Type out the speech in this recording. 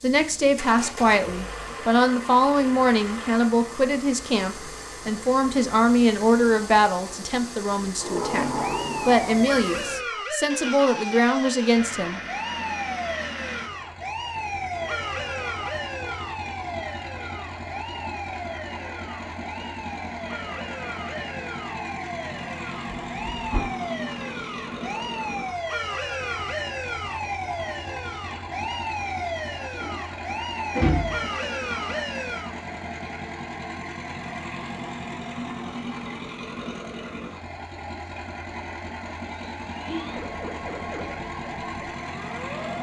The next day passed quietly, but on the following morning Hannibal quitted his camp and formed his army in order of battle to tempt the Romans to attack. But Aemilius, sensible that the ground was against him,